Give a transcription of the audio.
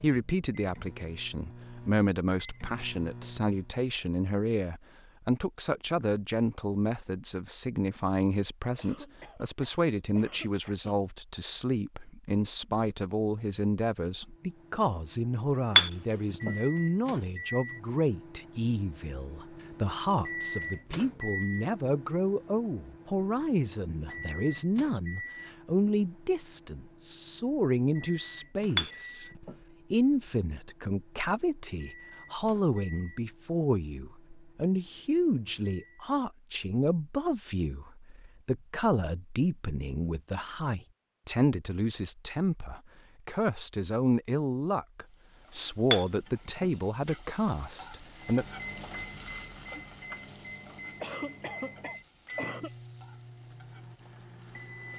He repeated the application, murmured a most passionate salutation in her ear, and took such other gentle methods of signifying his presence as persuaded him that she was resolved to sleep, in spite of all his endeavours. Because in Horai there is no knowledge of great evil, the hearts of the people never grow old. Horizon there is none, only distance soaring into space. Infinite concavity hollowing before you, and hugely arching above you, the colour deepening with the height. Tended to lose his temper, cursed his own ill luck, swore that the table had a cast, and that...